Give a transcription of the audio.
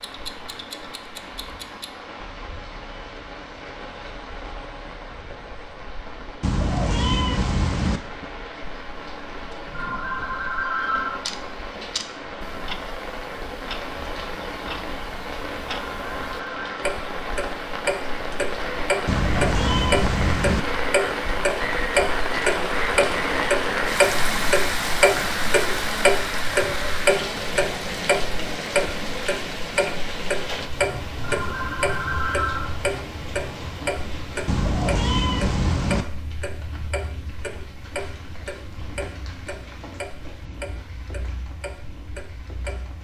(no speech)